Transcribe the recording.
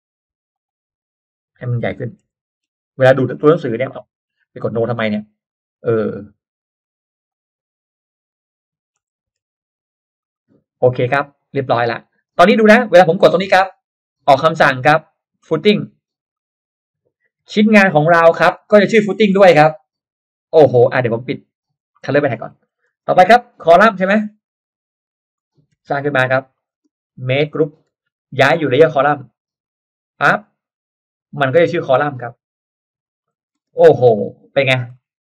ให้มันใหญ่ขึ้นเวลาดูตัวหนังสือเนี่ยไปกดโนทำไมเนี่ยโอเคครับเรียบร้อยละตอนนี้ดูนะเวลาผมกดตรงนี้ครับออกคำสั่งครับ footing ชิ้นงานของเราครับก็จะชื่อ footing ด้วยครับโอ้โหเดี๋ยวผมปิด color by tag ก่อนต่อไปครับคอลัมน์ใช่ไหมสร้างขึ้นมาครับ make group ย้ายอยู่เลเยอร์คอลัมน์ปั๊บมันก็จะชื่อคอลัมน์ครับโอ้โหเป็นไง